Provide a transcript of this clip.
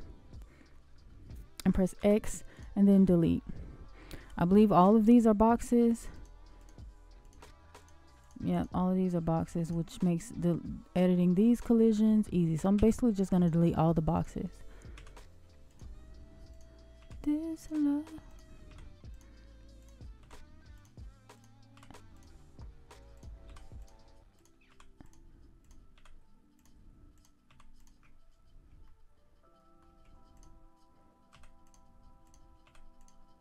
and press X and then delete. I believe all of these are boxes. Yep, all of these are boxes, which makes editing these collisions easy. So I'm basically just going to delete all the boxes. This love.